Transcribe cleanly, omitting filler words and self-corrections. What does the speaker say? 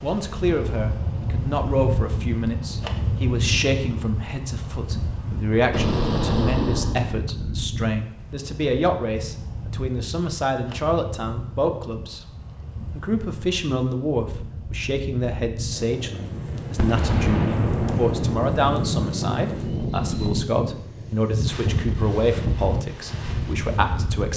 Once clear of her, he could not row for a few minutes. He was shaking from head to foot with the reaction from tremendous effort and strain. There's to be a yacht race between the Summerside and Charlottetown boat clubs. A group of fishermen on the wharf were shaking their heads sagely as Nat and Julie "Port's tomorrow down at Summerside?" asked Will Scott, in order to switch Cooper away from politics, which were apt to excite